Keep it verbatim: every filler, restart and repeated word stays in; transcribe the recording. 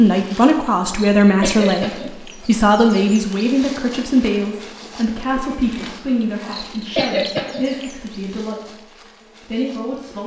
Knight run across to where their master lay. He saw the ladies waving their kerchiefs and veils, and the castle people swinging their hats and shouting in ecstasy and delight. Then he rode slowly